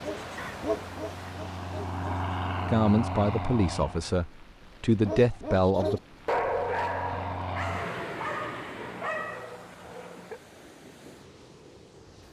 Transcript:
Garments by the police officer to the death bell of the